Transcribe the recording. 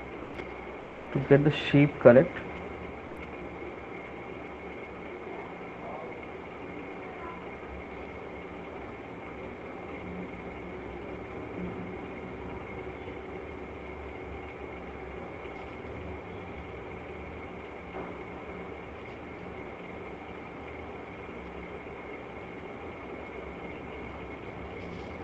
to get the shape correct.